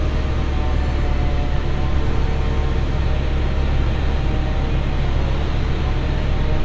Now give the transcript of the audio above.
(no speech)